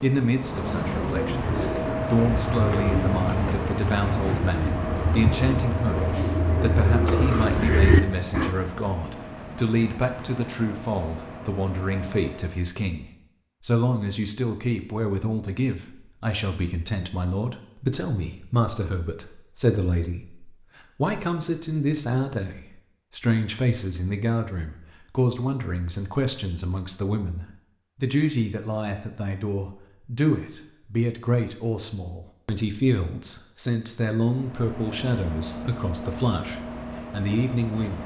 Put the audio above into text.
In the midst of such reflections, dawned slowly in the mind of the devout old man the enchanting hope that perhaps he might be made the messenger of God to lead back to the true fold the wandering feet of his king. "So long as you still keep wherewithal to give, I shall be content, my lord." "But tell me, Master Herbert," said the lady, "why comes it in this our day?" Strange faces in the guard-room caused wonderings and questions amongst the women. "The duty that lieth at thy door, do it, be it great or small." 20 fields sent their long purple shadows across the flush, and the evening wind